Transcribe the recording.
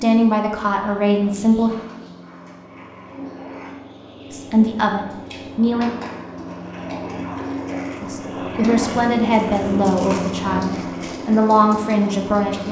standing by the cot arrayed in simple, and the other, kneeling, with her splendid headband low over the child, and the long fringe of burnished